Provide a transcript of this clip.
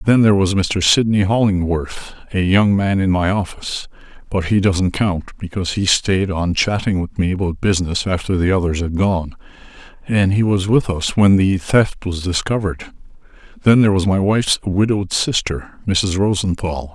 Then there was Mr. Sidney Hollingworth, a young man in my office, but he doesn't count because he stayed on chatting with me about business after the others had gone, and he was with us when the theft was discovered. Then there was my wife's widowed sister, Mrs. Rosenthal,